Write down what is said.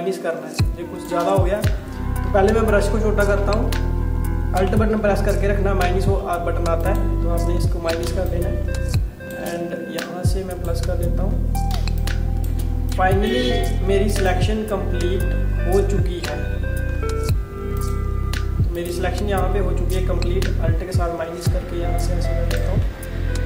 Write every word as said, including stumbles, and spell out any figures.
Miss करना है, ये कुछ ज़्यादा हो गया। तो पहले मैं ब्रश को छोटा करता हूँ, अल्ट बटन प्रेस करके रखना, माइनस वो बटन आता है तो आपने इसको माइनस कर देना है एंड यहाँ से मैं प्लस कर देता हूँ। फाइनली मेरी सिलेक्शन कंप्लीट हो चुकी है, मेरी सिलेक्शन यहाँ पे हो चुकी है कंप्लीट। अल्ट के साथ माइनस करके यहाँ से ऐसे कर देता हूँ।